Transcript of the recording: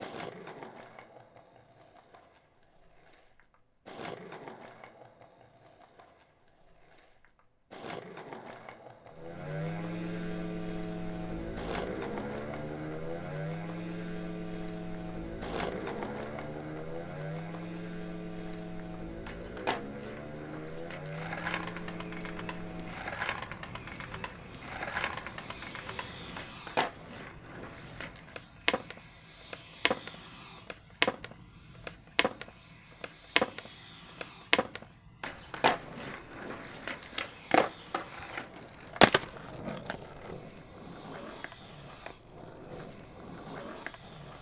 (no speech)